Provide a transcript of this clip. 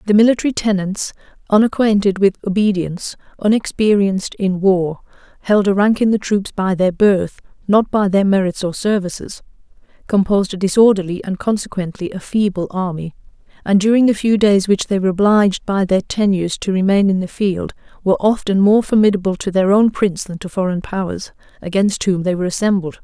The military tenants, unacquainted with obedience, unexperienced in war, held a rank in the troops by their birth, not by their merits or services, composed a disorderly and consequently a feeble army, and during the few days which they were obliged by their tenures to remain in the field, were often more formidable to their own prince than to foreign powers, against whom they were assembled.